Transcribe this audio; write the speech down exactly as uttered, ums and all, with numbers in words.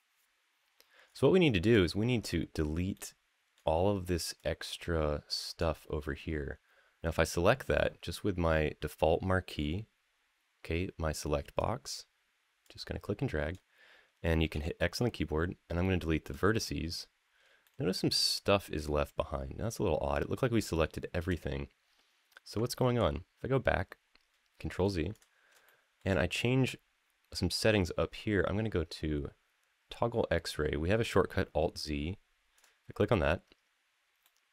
So what we need to do is we need to delete all of this extra stuff over here. Now if I select that just with my default marquee, okay, my select box, just going to click and drag, and you can hit X on the keyboard, and I'm going to delete the vertices. Notice some stuff is left behind. Now that's a little odd. It looked like we selected everything. So what's going on? If I go back, Control Z, and I change some settings up here, I'm going to go to Toggle X-ray. We have a shortcut Alt Z. I click on that.